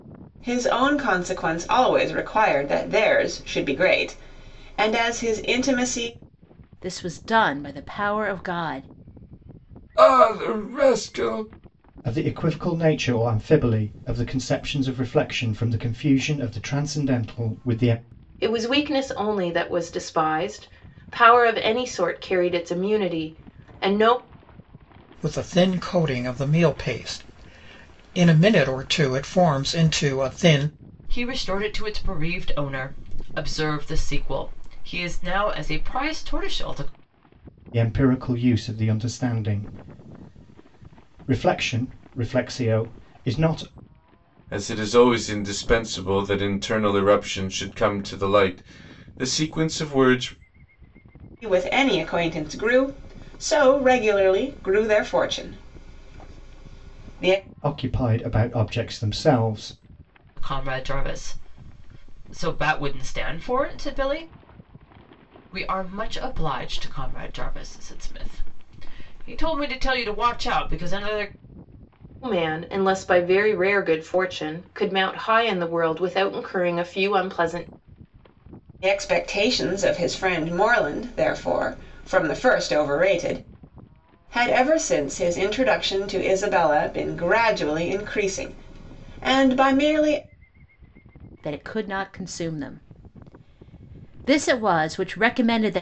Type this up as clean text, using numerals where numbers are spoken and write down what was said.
His own consequence always required that theirs should be great, and as his intimacy... This was done by the power of God. Ah, the rascal! Of the equivocal nature or amphiboly of the conceptions of reflection from the confusion of the transcendental with the... It was weakness only that was despised. Power of any sort carried its immunity, and no... With a thin coating of the meal paste. In a minute or two it forms into a thin... He restored it to its bereaved owner. Observe the sequel. He is now as a prized tortoiseshell to... The empirical use of the understanding. Reflection, reflexio, is not... As it is always indispensable that internal eruption should come to the light, the sequence of words... With any acquaintance grew, so regularly grew their fortune. The... Occupied about objects themselves. Comrade Jarvis. So Bat wouldn't stand for it, said Billy. We are much obliged to Comrade Jarvis, said Smith. He told me to tell you to watch out, because another... man, unless by very rare good fortune, could mount high in the world without incurring a few unpleasant... The expectations of his friend Morland, therefore, from the first overrated, had ever since his introduction to Isabella been gradually increasing, and by merely... that it could not consume them. This it was which recommended that